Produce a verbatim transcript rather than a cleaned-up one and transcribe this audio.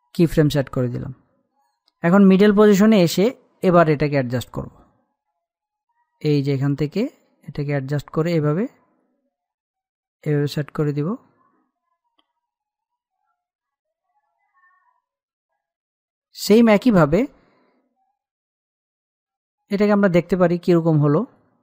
কি frame set করে দিলাম। এখন মিডল পজিশনে এসে এবার এটাকে অ্যাডজাস্ট করব। এই যে এখান থেকে এটাকে অ্যাডজাস্ট করে এভাবে এভাবে সেট করে দিব। সেম একইভাবে এটাকে আমরা দেখতে পারি কীরকম হলো।